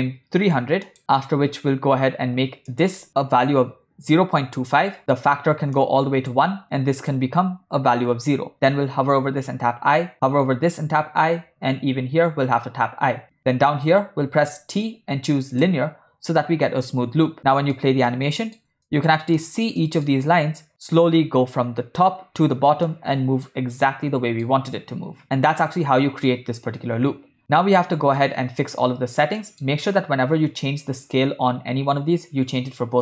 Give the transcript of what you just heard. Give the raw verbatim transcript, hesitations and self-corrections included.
three hundred, after which we'll go ahead and make this a value of zero point two five. The factor can go all the way to one, and this can become a value of zero. Then we'll hover over this and tap I, hover over this and tap I, and even here we'll have to tap I. Then down here we'll press T and choose linear so that we get a smooth loop. Now when you play the animation, you can actually see each of these lines slowly go from the top to the bottom and move exactly the way we wanted it to move. And that's actually how you create this particular loop. Now we have to go ahead and fix all of the settings. Make sure that whenever you change the scale on any one of these, you change it for both